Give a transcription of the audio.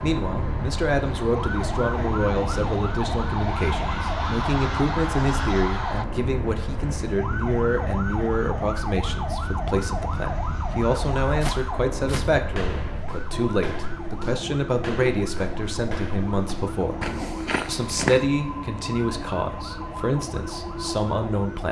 Meanwhile, Mr. Adams wrote to the Astronomer Royal several additional communications, making improvements in his theory and giving what he considered nearer and nearer approximations for the place of the planet. He also now answered quite satisfactorily, but too late, the question about the radius vector sent to him months before. Some steady, continuous cause, for instance, some unknown planet.